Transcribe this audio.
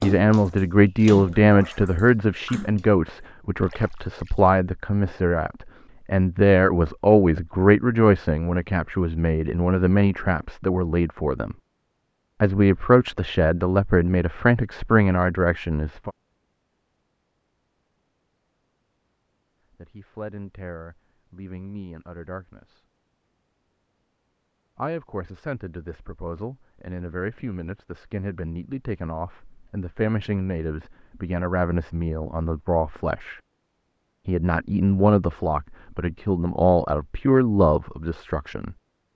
These animals did a great deal of damage to the herds of sheep and goats, which were kept to supply the commissariat, and there was always great rejoicing when a capture was made in one of the many traps that were laid for them. As we approached the shed, the leopard made a frantic spring in our direction as far that he fled in terror, leaving me in utter darkness. I, of course, assented to this proposal, and in a very few minutes the skin had been neatly taken off, and the famishing natives began a ravenous meal on the raw flesh. He had not eaten one of the flock, but had killed them all out of pure love of destruction.